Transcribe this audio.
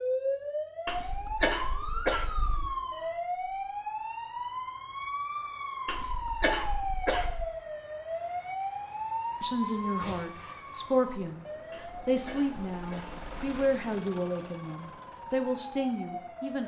In your heart, scorpions. They sleep now. Beware how you awaken them. They will sting you, even